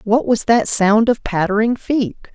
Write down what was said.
What was that sound of pattering feet?